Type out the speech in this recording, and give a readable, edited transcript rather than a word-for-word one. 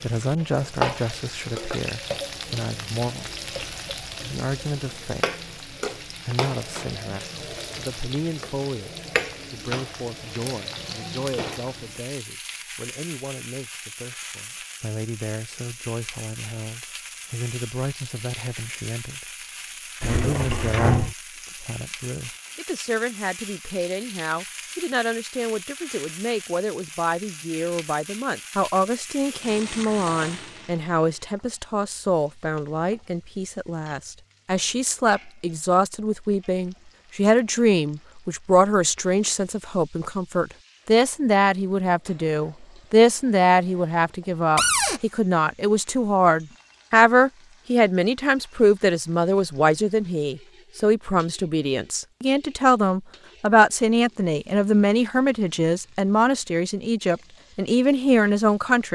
That as unjust our justice should appear, when as moral, the argument of faith, and not of sin harassment. The Penean foliage to bring forth joy, and the joy itself a deity, when any one it makes to thirst for it. My lady there, so joyful I beheld, as into the brightness of that heaven she entered. More luminous thereafter the planet grew. If the servant had to be paid anyhow, he did not understand what difference it would make whether it was by the year or by the month. How Augustine came to Milan, and how his tempest-tossed soul found light and peace at last. As she slept, exhausted with weeping, she had a dream which brought her a strange sense of hope and comfort. This and that he would have to do. This and that he would have to give up. He could not. It was too hard. However, he had many times proved that his mother was wiser than he, so he promised obedience. He began to tell them about St. Anthony and of the many hermitages and monasteries in Egypt, and even here in his own country.